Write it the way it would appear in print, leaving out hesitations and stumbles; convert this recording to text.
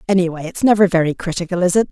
Anyway, it's never very critical, is it?